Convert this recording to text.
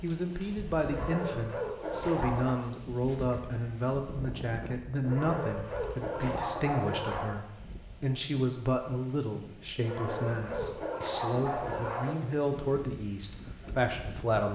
He was impeded by the infant, so benumbed, rolled up, and enveloped in the jacket that nothing could be distinguished of her, and she was but a little shapeless mass. The slope of the green hill toward the east, fashioned flat on